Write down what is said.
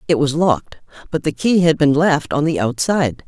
It was locked, but the key had been left on the outside.